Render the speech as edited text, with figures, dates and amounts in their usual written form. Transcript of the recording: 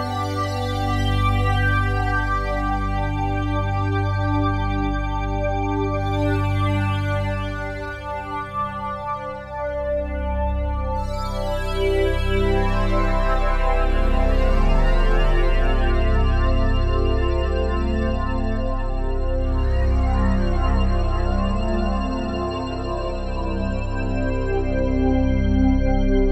(no speech)